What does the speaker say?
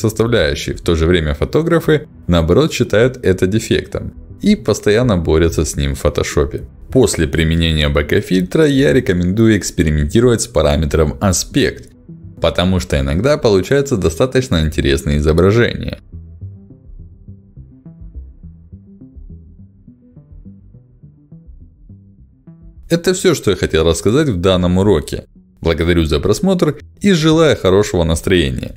составляющие. В то же время фотографы, наоборот, считают это дефектом и постоянно борются с ним в фотошопе. После применения БК-фильтра я рекомендую экспериментировать с параметром аспект, потому что иногда получаются достаточно интересные изображения. Это все, что я хотел рассказать в данном уроке. Благодарю за просмотр и желаю хорошего настроения.